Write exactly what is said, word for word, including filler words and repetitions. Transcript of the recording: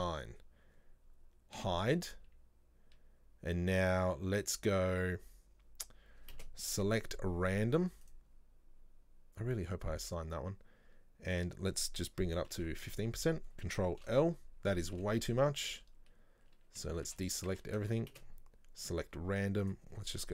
nine. Hide. And now let's go select random. I really hope I assigned that one. And let's just bring it up to fifteen percent. Control L. That is way too much. So let's deselect everything. Select random. Let's just go